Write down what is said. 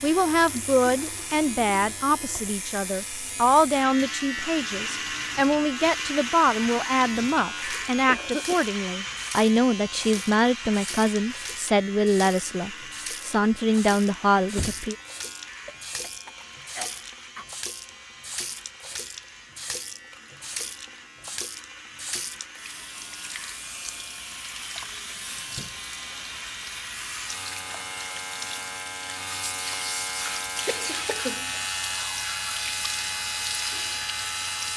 We will have good and bad opposite each other, all down the 2 pages, and when we get to the bottom, we'll add them up and act accordingly. I know that she is married to my cousin, said Will Lavisla, sauntering down the hall with a